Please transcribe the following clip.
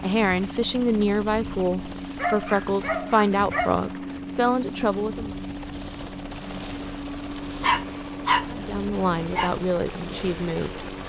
A heron fishing the nearby pool for Freckles' find-out frog fell into trouble with a monkey down the line without realizing she'd moved.